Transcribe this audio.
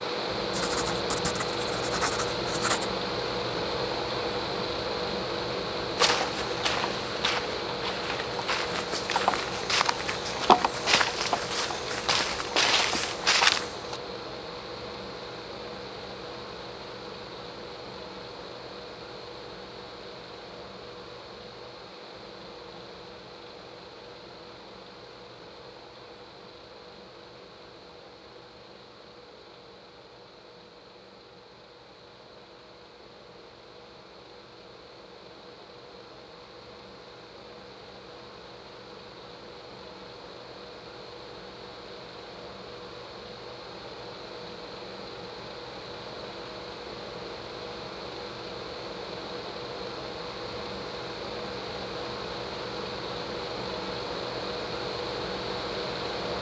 (no speech)